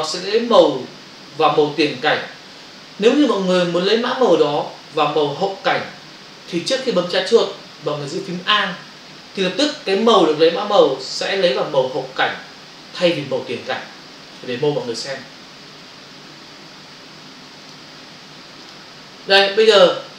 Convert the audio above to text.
sẽ lấy màu và màu tiền cảnh. Nếu như mọi người muốn lấy mã màu đó và màu hậu cảnh thì trước khi bấm trái chuột mọi người giữ phím A thì lập tức cái màu được lấy mã màu sẽ lấy vào màu hậu cảnh thay vì màu tiền cảnh. Để demo mọi người xem. Đây, bây giờ